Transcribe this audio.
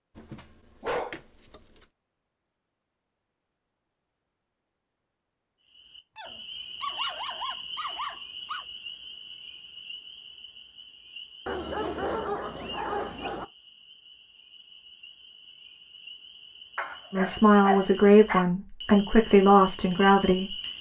My smile was a grave one, and quickly lost in gravity.